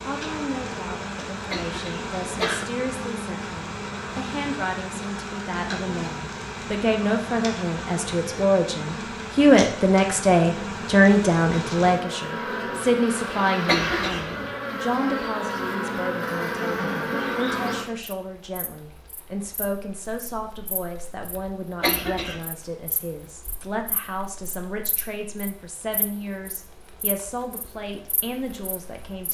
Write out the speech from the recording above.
Although no doubt information was mysteriously certain, the handwriting seemed to be that of a man, but gave no further hint as to its origin. Hewitt, the next day, journeyed down into Lancashire, Sidney supplying him with money. John deposited his burden on the table, and touched her shoulder gently, and spoke in so soft a voice that one would not have recognized it as his. Let the house to some rich tradesman for 7 years. He has sold the plate and the jewels that came to